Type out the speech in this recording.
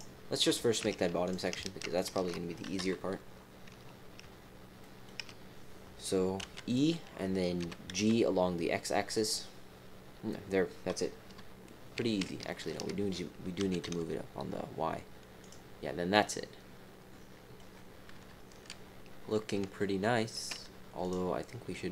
Let's just first make that bottom section, because that's probably going to be the easier part. So E and then G along the x-axis. There, that's it. Pretty easy. Actually, no, we do need to move it up on the Y. Yeah, then that's it. Looking pretty nice. Although I think we should